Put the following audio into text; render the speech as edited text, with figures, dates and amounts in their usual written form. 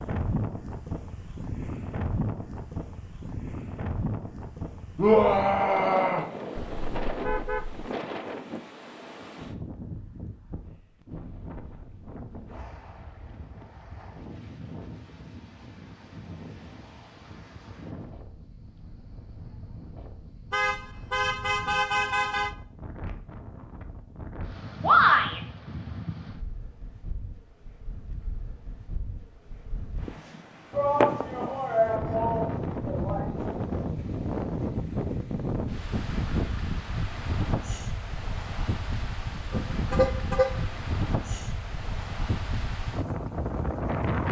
(no speech)